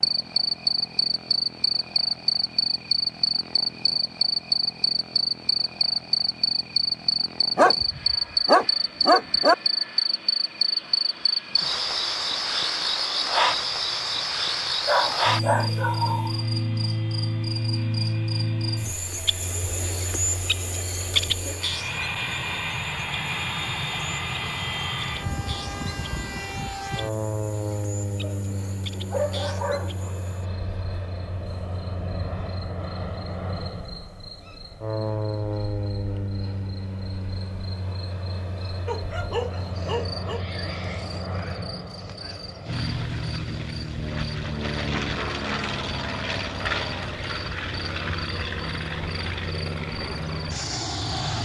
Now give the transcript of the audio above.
(no speech)